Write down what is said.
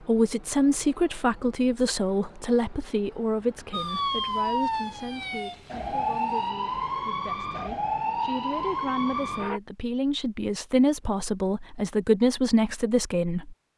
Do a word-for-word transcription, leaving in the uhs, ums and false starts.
or was it some secret faculty of the soul, telepathy or of its kin, that roused and sent her to keep her rendezvous with destiny? She had heard her grandmother say that the peeling should be as thin as possible, as the goodness was next to the skin.